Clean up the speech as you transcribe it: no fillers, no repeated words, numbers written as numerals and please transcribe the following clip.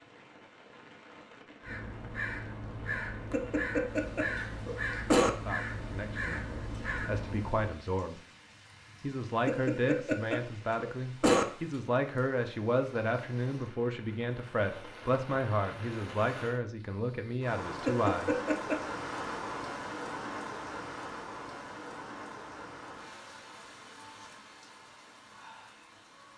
Has to be quite absorbed. He's as like her, Dick, said my aunt emphatically. He's as like her as she was that afternoon before she began to fret. Bless my heart, he's as like her as he can look at me out of his 2 eyes.